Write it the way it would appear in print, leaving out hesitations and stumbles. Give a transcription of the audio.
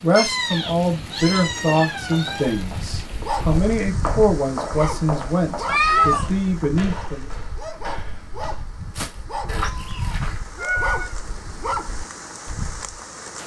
Rest from all bitter thoughts and things. How many a poor one's blessings went with thee beneath them.